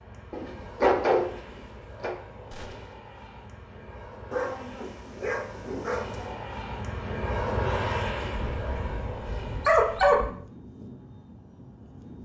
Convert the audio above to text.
(no speech)